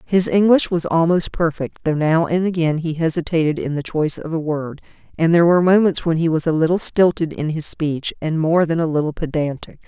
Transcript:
His English was almost perfect, though now and again he hesitated in the choice of a word, and there were moments when he was a little stilted in his speech and more than a little pedantic.